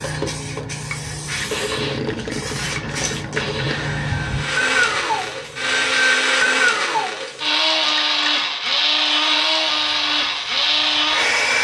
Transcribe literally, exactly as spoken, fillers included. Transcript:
(no speech)